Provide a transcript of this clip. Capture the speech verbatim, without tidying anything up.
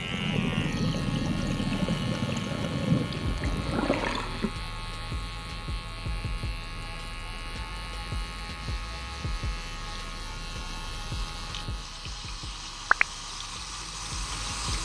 (no speech)